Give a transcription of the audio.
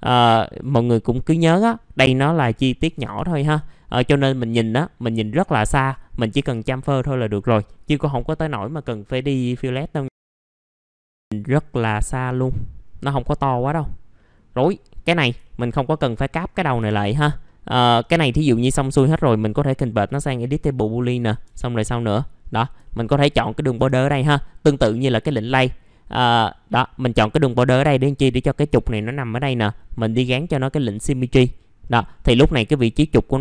Mọi người cũng cứ nhớ á, đây nó là chi tiết nhỏ thôi ha. Cho nên mình nhìn á, mình nhìn rất là xa, mình chỉ cần chamfer thôi là được rồi, chứ cũng không có tới nỗi mà cần phải đi fillet đâu. Rất là xa luôn, nó không có to quá đâu. Rồi cái này mình không có cần phải cáp cái đầu này lại ha. Cái này thí dụ như xong xuôi hết rồi, mình có thể convert nó sang editable boolean nè. Xong rồi sao nữa? Đó, mình có thể chọn cái đường border ở đây ha. Tương tự như là cái lệnh lay. Đó, mình chọn cái đường border ở đây để làm chi? Để cho cái trục này nó nằm ở đây nè. Mình đi gắn cho nó cái lệnh symmetry. Đó, thì lúc này cái vị trí trục của